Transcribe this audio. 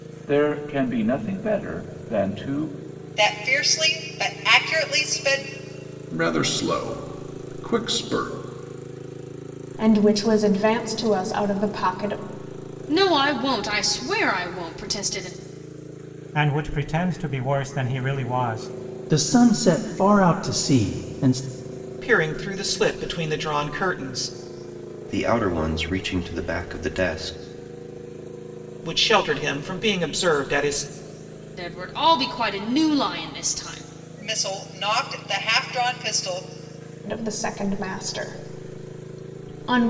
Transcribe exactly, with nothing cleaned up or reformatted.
There can be nothing better than to... That fiercely but accurately sped... Rather slow. Quick spurt. And which was advanced to us out of the pocket of... No, I won't. I swear I won't, protested... And which pretends to be worse than he really was. The sun set far out to sea, and... peering through the slit between the drawn curtains. The outer ones reaching to the back of the desk. Which sheltered him from being observed at his... Edward, I'll be quite a new lion this time. Missile knocked the half-drawn pistol... of the second master. On